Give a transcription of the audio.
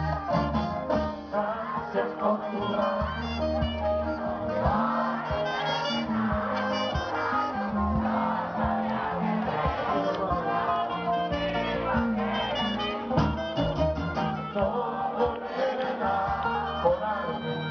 (no speech)